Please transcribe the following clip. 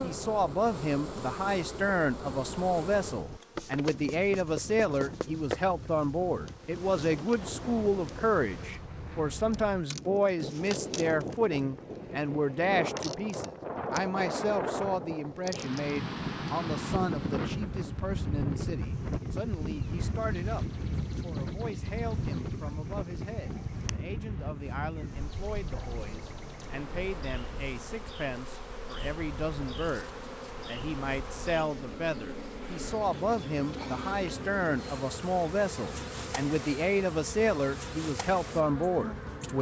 He saw above him the high stern of a small vessel, and with the aid of a sailor he was helped on board. It was a good school of courage, for sometimes boys missed their footing and were dashed to pieces. I myself saw the impression made on the son of the chiefest person in the city. Suddenly he started up, for a voice hailed him from above his head. The agent of the island employed the boys, and paid them a sixpence for every dozen birds, that he might sell the feathers. He saw above him the high stern of a small vessel, and with the aid of a sailor he was helped on board.